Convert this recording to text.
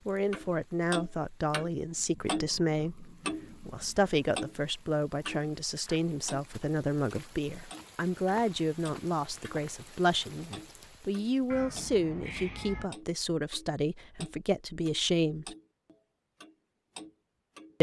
"We're in for it now," thought Dolly in secret dismay, while Stuffy got the first blow by trying to sustain himself with another mug of beer. "I'm glad you have not lost the grace of blushing yet, but you will soon if you keep up this sort of study and forget to be ashamed."